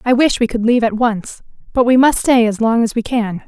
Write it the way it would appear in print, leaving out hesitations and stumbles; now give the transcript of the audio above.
I wish we could leave at once, but we must stay as long as we can.